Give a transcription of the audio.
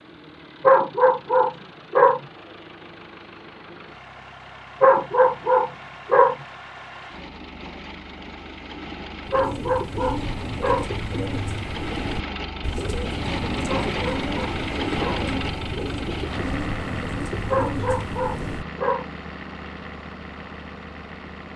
(no speech)